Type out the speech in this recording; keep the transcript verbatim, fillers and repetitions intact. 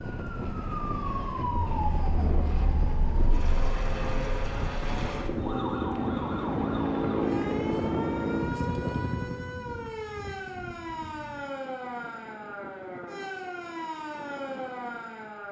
(no speech)